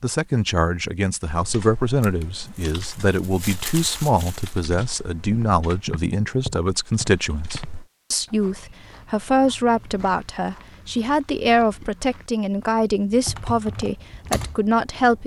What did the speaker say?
The second charge against the House of Representatives is that it will be too small to possess a due knowledge of the interest of its constituents. This youth, her furs wrapped about her, she had the air of protecting and guiding this poverty that could not help